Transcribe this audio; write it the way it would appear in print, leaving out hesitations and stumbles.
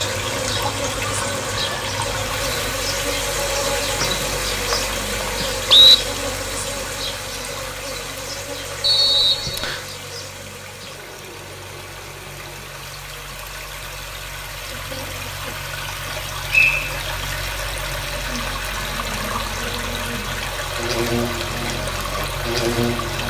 (no speech)